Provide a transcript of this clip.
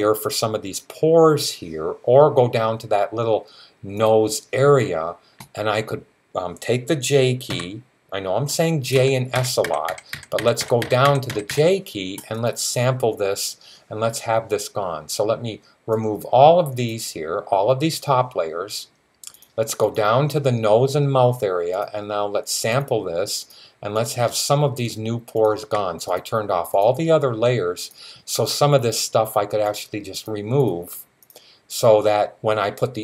here for some of these pores here, or go down to that little nose area, and I could take the J key. I know I'm saying J and S a lot, but let's go down to the J key and let's sample this and let's have this gone. So let me remove all of these here, all of these top layers. Let's go down to the nose and mouth area, and now let's sample this and let's have some of these new pores gone. So I turned off all the other layers, so some of this stuff I could actually just remove, so that when I put the